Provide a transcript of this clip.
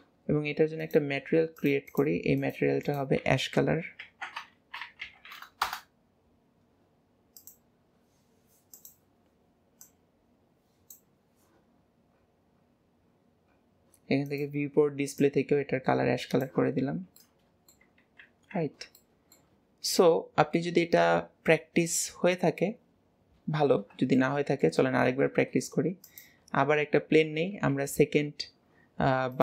এবং এটার জন্য একটা ম্যাটেরিয়াল ক্রিয়েট করি। এই ম্যাটেরিয়ালটা হবে অ্যাশ কালার। এখান থেকে ভিউপোর্ট ডিসপ্লে থেকেও এটার কালার অ্যাশ কালার করে দিলাম, রাইট। সো আপনি যদি এটা প্র্যাকটিস হয়ে থাকে ভালো, যদি না হয়ে থাকে চলেন আরেকবার প্র্যাকটিস করি। আবার একটা প্লেন নেই, আমরা সেকেন্ড